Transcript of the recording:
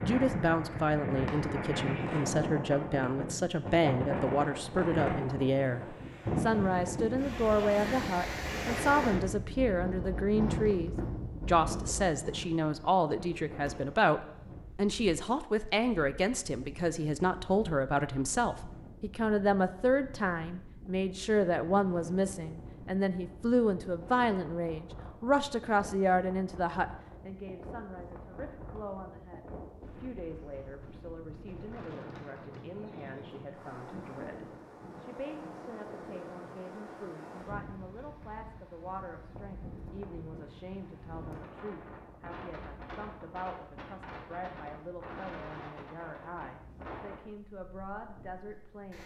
Judith bounced violently into the kitchen and set her jug down with such a bang that the water spurted up into the air. Sunrise stood in the doorway of the hut and saw them disappear under the green trees. Jost says that she knows all that Dietrich has been about, and she is hot with anger against him because he has not told her about it himself. He counted them a third time, made sure that one was missing, and then he flew into a violent rage, rushed across the yard and into the hut, and gave Sunrise a terrific blow on the head. A few days later, Priscilla received another letter directed in the hand she had found to dread. She bade him sit at the table and gave him food, and brought him a little flask of the water of strength. Evening was ashamed to tell them the truth, how he had been thumped about with a crust of bread by a little fellow only a yard high. They came to a broad desert plain.